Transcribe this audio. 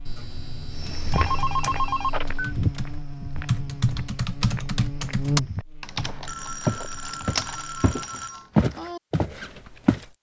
(no speech)